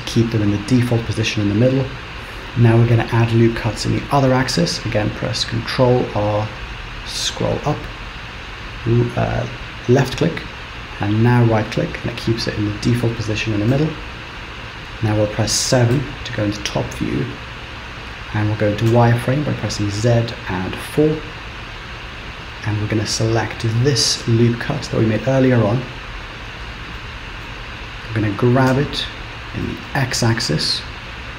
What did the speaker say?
keep them in the default position in the middle. Now we're going to add loop cuts in the other axis. Again, press Ctrl R, scroll up, left click, and now right click, and it keeps it in the default position in the middle. Now we'll press 7 to go into top view, and we'll go into wireframe by pressing Z and 4, and we're going to select this loop cut that we made earlier on. We're going to grab it in the X-axis,